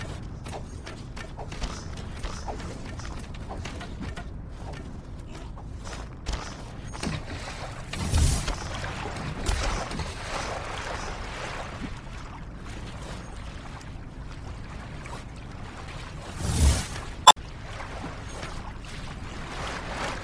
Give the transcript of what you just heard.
(no speech)